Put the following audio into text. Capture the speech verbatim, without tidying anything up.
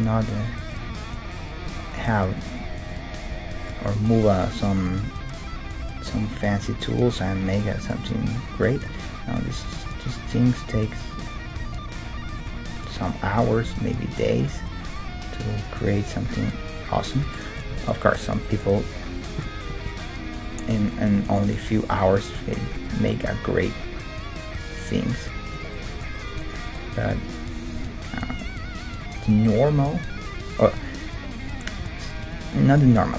not uh, have or move uh, some some fancy tools and make uh, something great. Now this this things takes some hours, maybe days, to create something awesome. Of course, some people in, in only a few hours they make a great things, but uh, the normal, or not the normal,